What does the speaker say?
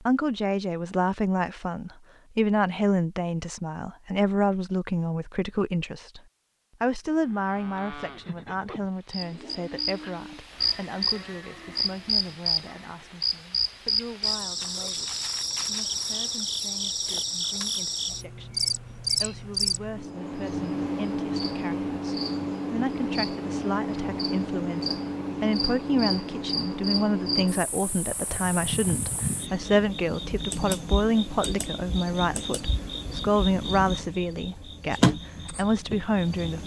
Uncle JJ was laughing like fun. Even Aunt Helen deigned to smile, and Everard was looking on with critical interest. I was still admiring my reflection when Aunt Helen returned to say that Everard and Uncle Julius were smoking on the veranda and asking for me. But you were wild and wayward. You must purge and strain your spirit and bring it into subjection, else you will be worse than the person with the emptiest of characters. Then I contracted a slight attack of influenza, and in poking around the kitchen, doing one of the things I oughtn't at the time I shouldn't, my servant girl tipped a pot of boiling pot liquor over my right foot, scalding it rather severely, and was to be home during the